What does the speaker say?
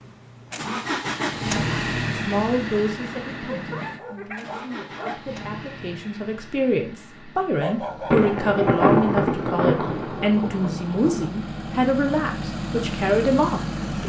Small doses of repentance and rapid applications of experience. Byron, who recovered long enough to call it entusi-musi, had a relapse, which carried him off